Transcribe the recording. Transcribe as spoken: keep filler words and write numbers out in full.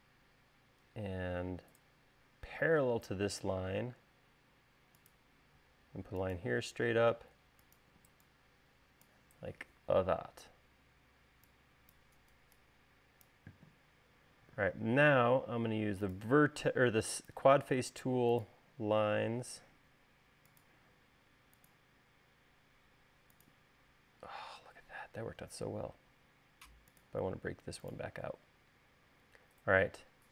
And parallel to this line, and put a line here straight up, like uh, that. All right, now I'm going to use the vertex or the quad face tool lines. Oh, look at that! That worked out so well. But I want to break this one back out. All right,